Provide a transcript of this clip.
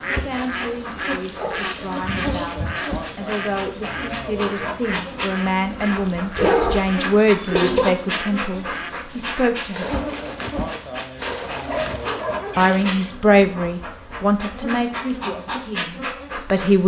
I can't wait to taste the prawn madala, and although it was considered a sin for a man and woman to exchange words in this sacred temple, he spoke to her, admiring his bravery, wanted to make good the king, but he